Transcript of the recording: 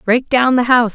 Break down the house.